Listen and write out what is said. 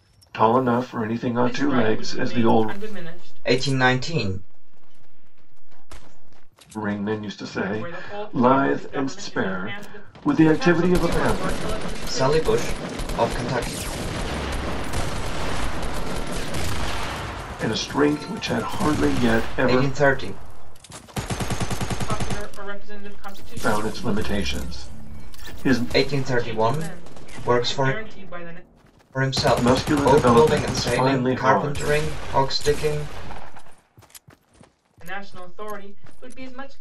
Tall enough for anything on two legs, as the old 1819 ringmen used to say, lithe and spare, with the activity of a panther. Sally Bush of Kentucky. And a strength which had hardly yet ever 1830 found its limitations. His 1831 works for himself, muscular boat building and sailing, carpentering, hog sticking. A national authority would be as much